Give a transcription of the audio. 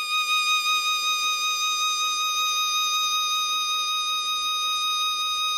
(no speech)